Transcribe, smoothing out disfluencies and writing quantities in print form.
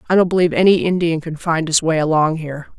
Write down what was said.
I don't believe any Indian could find his way along here.